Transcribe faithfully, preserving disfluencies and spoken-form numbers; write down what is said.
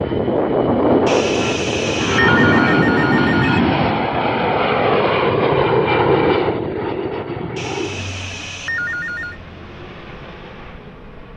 (no speech)